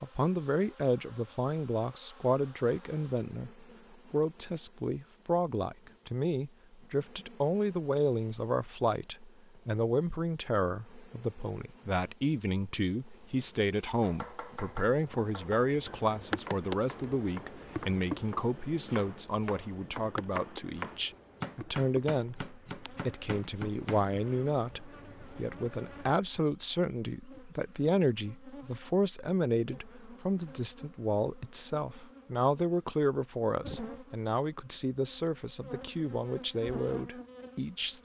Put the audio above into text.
Upon the very edge of the flying blocks squatted Drake and Ventnor, grotesquely frog-like. To me drifted only the wailings of our flight and the whimpering terror of the pony. That evening, too, he stayed at home, preparing for his various classes for the rest of the week and making copious notes on what he would talk about to each. I turned again. It came to me, why I knew not, yet with an absolute certainty, that the energy of the force emanated from the distant wall itself. Now they were clear before us, and now we could see the surface of the cube on which they rode. Each